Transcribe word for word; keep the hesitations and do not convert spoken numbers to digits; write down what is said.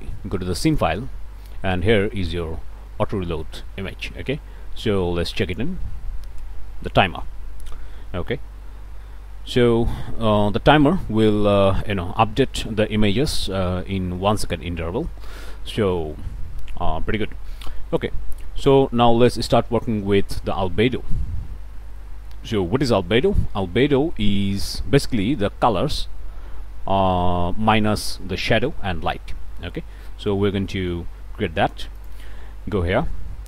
go to the scene file, and here is your auto reload image. Okay, so let's check it in the timer. Okay, so uh, the timer will uh, you know update the images uh, in one second interval. So uh, pretty good. Okay, so now let's start working with the albedo. So what is albedo? Albedo is basically the colors uh, minus the shadow and light. Okay, so we're going to create that. Go here,